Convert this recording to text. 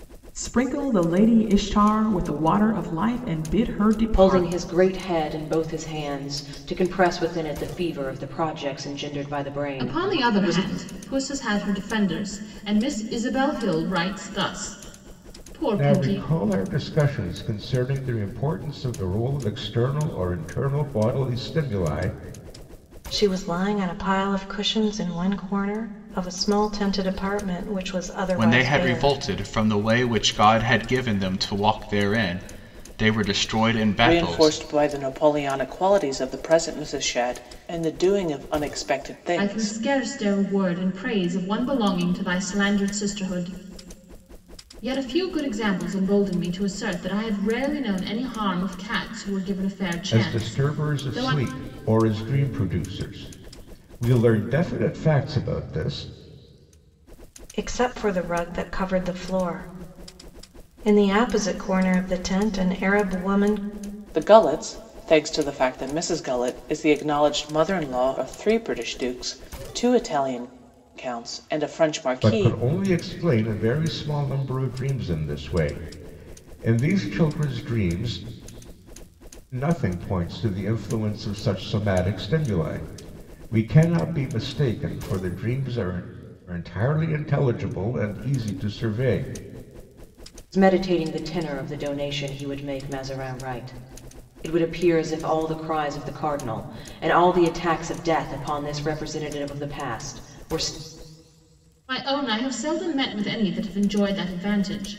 Sprinkle the Lady Ishtar with the water of life and bid her depart. Holding his great head in both his hands to compress within it the fever of the projects engendered by the brain. Upon the other hand, Puss has had her defenders, and Miss Isabel Hill writes thus. Poor Pinky. Now recall our discussions concerning the importance of the role of external or internal bodily stimuli. She was lying on a pile of cushions in one corner of a small tented apartment which was otherwise When they had revolted from the way which God had given them to walk therein, they were destroyed in battles. Reinforced by the Napoleonic qualities of the present Mrs. Shadd, and the doing of unexpected things. I can scarce dare a word in praise of one belonging to thy slandered sisterhood. Yet a few good examples embolden me to assert that I have rarely known any harm of cats who were given a fair chance. As disturbers of sleep, or as dream producers. We'll learn definite facts about this. Except for the rug that covered the floor. In the opposite corner of the tent, an Arab woman... The Gullets, thanks to the fact that Mrs. Gullet is the acknowledged mother-in-law of 3 British dukes, 2 Italian counts, and a French marquis... But could only explain a very small number of dreams in this way. In these children's dreams, nothing points to the influence of such somatic stimuli. We cannot be mistaken, for the dreams are entirely intelligible and easy to survey. Meditating the tenor of the donation he would make Mazarin write. It would appear as if all the cries of the cardinal, and all the attacks of death upon this representative of the past, were... I own I have seldom met with any that have enjoyed that advantage.